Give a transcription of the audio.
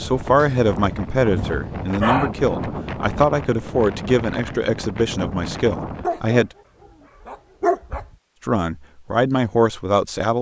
so far ahead of my competitor in the number killed, I thought I could afford to give an extra exhibition of my skill. I had to run, ride my horse without saddle